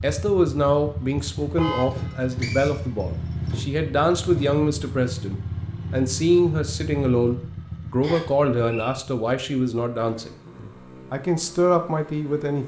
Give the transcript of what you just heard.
Esther was now being spoken of as the belle of the ball. She had danced with young Mr. Preston, and seeing her sitting alone, Grover called her and asked her why she was not dancing. "I can stir up my tea with anything,"